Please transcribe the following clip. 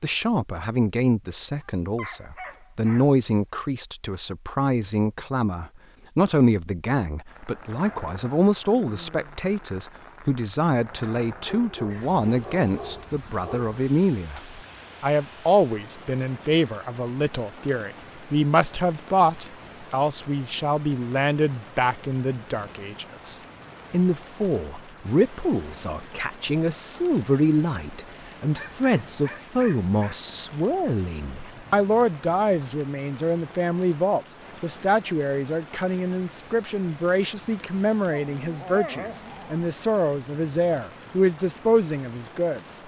The sharper having gained the second also, the noise increased to a surprising clamour, not only of the gang, but likewise of almost all the spectators, who desired to lay 2 to 1 against the brother of Emilia. I have always been in favour of a little theory. We must have thought, else we shall be landed back in the Dark Ages. In the fore, ripples are catching a silvery light, and threads of foam are swirling. My Lord Dives' remains are in the family vault. The statuaries are cutting an inscription voraciously commemorating his virtues and the sorrows of his heir, who is disposing of his goods.